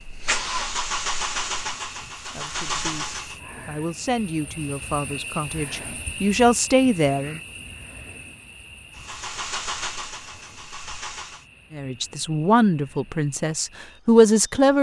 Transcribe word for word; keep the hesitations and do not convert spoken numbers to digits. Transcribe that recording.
I will send you to your father's cottage. You shall stay there. Marriage this wonderful princess, who was as clever